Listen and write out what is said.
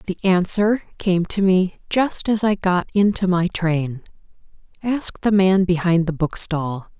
The answer came to me just as I got into my train. Ask the man behind the bookstall.